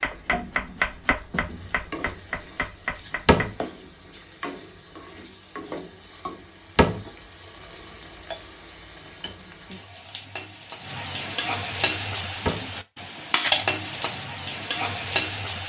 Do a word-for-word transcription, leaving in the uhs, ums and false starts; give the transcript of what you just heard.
(no speech)